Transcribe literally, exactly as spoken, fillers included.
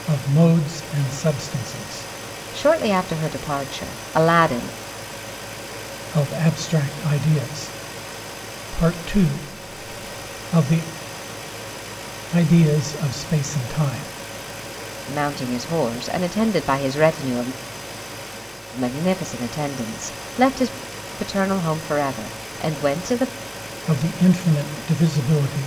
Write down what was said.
of modes and substances. Shortly after her departure, Aladdin. Of abstract ideas. Part two. Of the ideas of space and time. Mounting his horse and attended by his retinue of magnificent attendants, left his paternal home forever and went to the of the infinite divisibility